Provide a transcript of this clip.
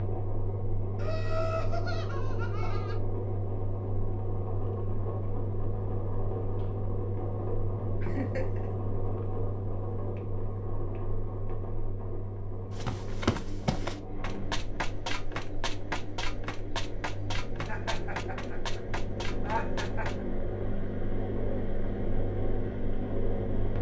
(no speech)